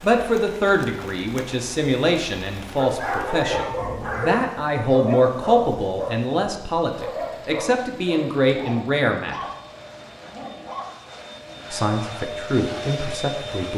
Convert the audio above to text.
But for the third degree, which is simulation and false profession, that I hold more culpable and less politic, except to be in great and rare matter. Scientific truth imperceptibly